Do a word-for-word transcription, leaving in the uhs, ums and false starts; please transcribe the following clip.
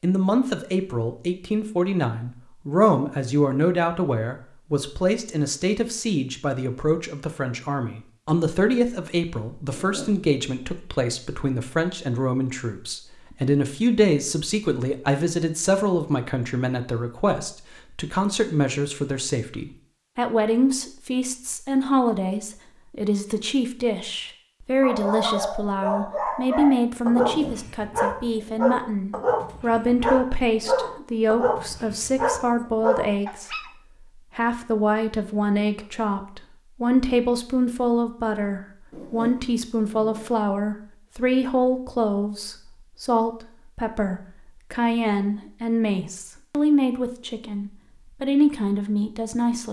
In the month of April eighteen forty-nine, Rome, as you are no doubt aware, was placed in a state of siege by the approach of the French army. On the thirtieth of April, the first engagement took place between the French and Roman troops, and in a few days subsequently I visited several of my countrymen at their request to concert measures for their safety. At weddings, feasts, and holidays, it is the chief dish. Very delicious pulau may be made from the cheapest cuts of beef and mutton. Rub into a paste the yolks of six hard-boiled eggs, half the white of one egg chopped, one tablespoonful of butter, one teaspoonful of flour, three whole cloves, salt, pepper, cayenne, and mace. Made with chicken, but any kind of meat does nicely.